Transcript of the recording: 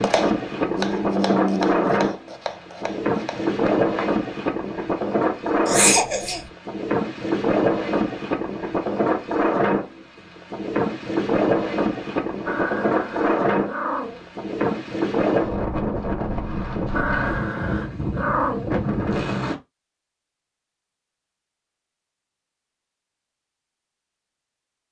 (no speech)